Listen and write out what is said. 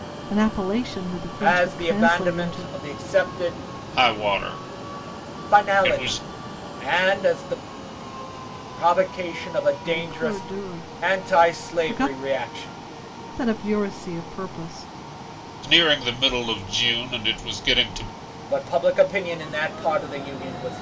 An appellation that the French as the abandonment of the accepted high water finality, and as the provocation of a dangerous anti-slavery reaction. That obduracy of purpose. Nearing the middle of June, and it was getting to... But public opinion in that part of the Union was